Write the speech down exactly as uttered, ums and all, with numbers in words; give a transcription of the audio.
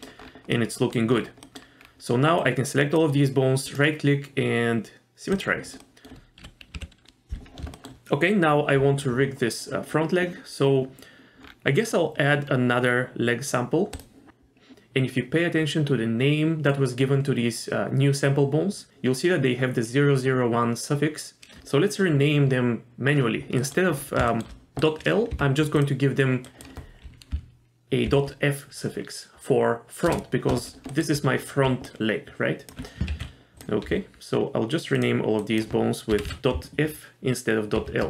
and it's looking good. So now I can select all of these bones, right click and symmetrize. Okay, now I want to rig this uh, front leg. So I guess I'll add another leg sample. And if you pay attention to the name that was given to these uh, new sample bones, you'll see that they have the zero zero one suffix. So let's rename them manually. Instead of um, .l, I'm just going to give them a .f suffix for front, because this is my front leg, right? Okay, so I'll just rename all of these bones with .f instead of .l.